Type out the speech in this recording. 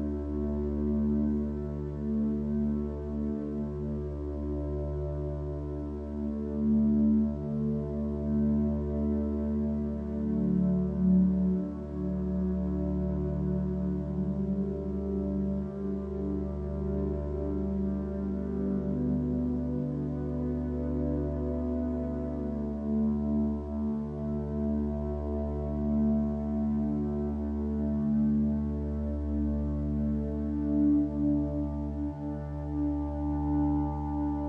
(no speech)